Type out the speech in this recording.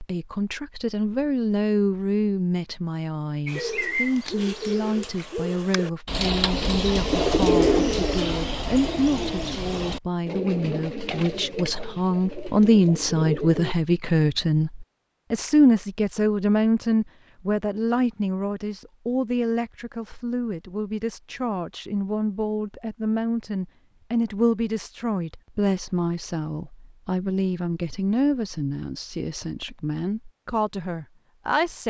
A contracted and very low room met my eyes, faintly lighted by a row of palings on the upper half of the door, and not at all by the window, which was hung on the inside with a heavy curtain. As soon as it gets over the mountain where that lightning rod is, all the electrical fluid will be discharged in one bolt at the mountain, and it will be destroyed." "Bless my soul, I believe I'm getting nervous," announced the eccentric man. "Call to her. I say!